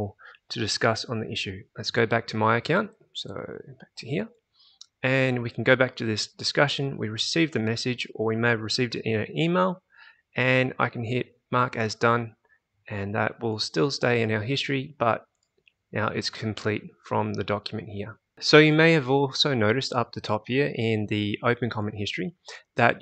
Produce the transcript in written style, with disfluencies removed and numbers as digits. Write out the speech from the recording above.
to discuss on the issue. Let's go back to my account, so back to here, and we can go back to this discussion. We received the message, or we may have received it in an email, and I can hit mark as done, and that will still stay in our history, but now it's complete from the document here. So you may have also noticed up the top here in the open comment history that